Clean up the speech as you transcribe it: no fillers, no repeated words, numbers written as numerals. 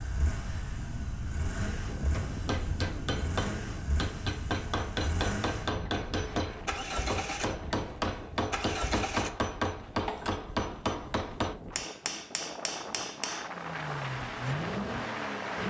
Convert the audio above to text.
(no speech)